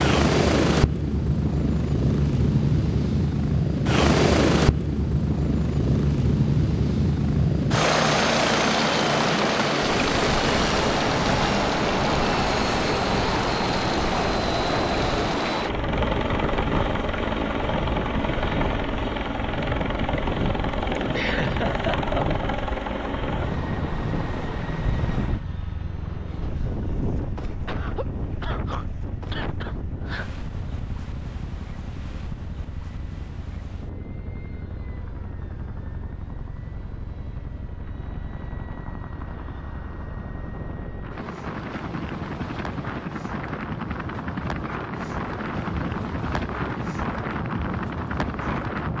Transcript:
(no speech)